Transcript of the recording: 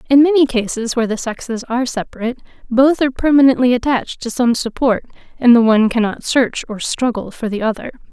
In many cases where the sexes are separate, both are permanently attached to some support, and the one cannot search or struggle for the other.